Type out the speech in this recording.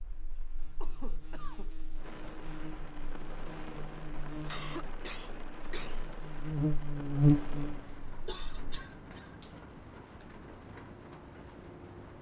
(no speech)